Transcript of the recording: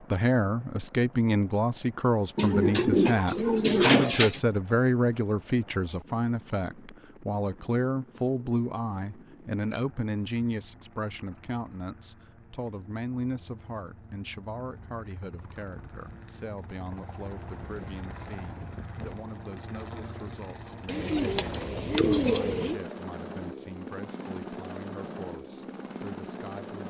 The hair, escaping in glossy curls from beneath his hat, added to a set of very regular features a fine effect, while a clear, full blue eye and an open, ingenuous expression of countenance told of manliness of heart and chivalric hardihood of character, sailed beyond the flow of the Caribbean Sea, that one of those noblest results of the ship might have been seen gracefully plowing her course through the sky blue